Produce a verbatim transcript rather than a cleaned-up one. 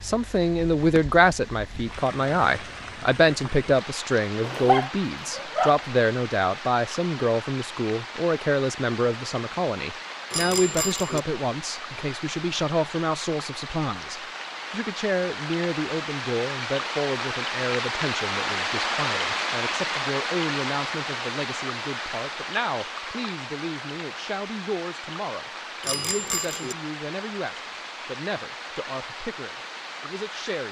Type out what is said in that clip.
Something in the withered grass at my feet caught my eye. I bent and picked up a string of gold beads, dropped there, no doubt, by some girl from the school or a careless member of the summer colony. Now we'd better stock up at once, in case we should be shut off from our source of supplies. He took a chair near the open door and bent forward with an air of attention that was disquieting. I've accepted your own renouncement of the legacy in good part, but now, please believe me, it shall be yours tomorrow. I'll yield possession to you whenever you ask, but never to Arthur Pickering. It was at Sherry